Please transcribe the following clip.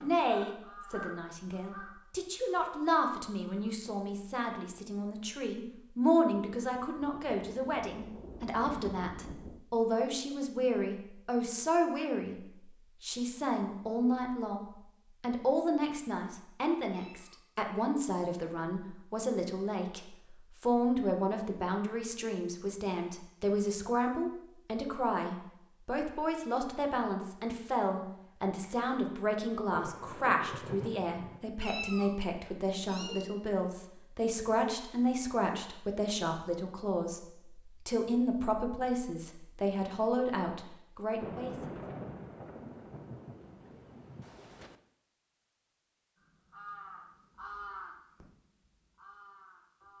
"Nay," said the Nightingale, "did you not laugh at me when you saw me sadly sitting on the tree, mourning because I could not go to the wedding?" And after that, although she was weary, oh, so weary, she sang all night long, and all the next night, and the next. At one side of the run was a little lake, formed where one of the boundary streams was dammed. There was a scramble and a cry. Both boys lost their balance and fell, and the sound of breaking glass crashed through the air. They pecked and they pecked with their sharp little bills. They scratched and they scratched with their sharp little claws, till in the proper places they had hollowed out great basins.